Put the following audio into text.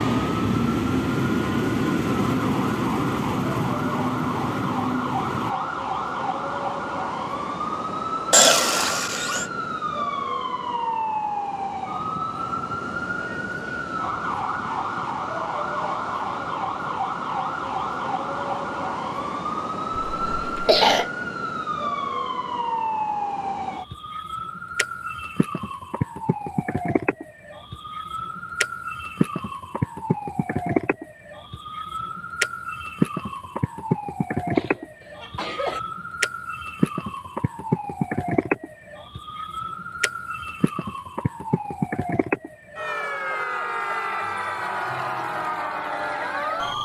(no speech)